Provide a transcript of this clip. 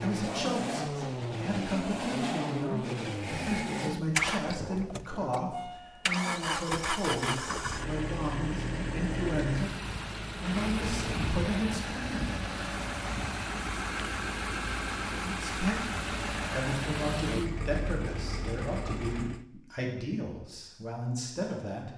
There's a chance I had a complication on There's my chest and cough, and then I've got a cold, my lungs, influenza, and I'm just what I expected. Everything ought to be decorative. There ought to be ideals. Well, instead of that,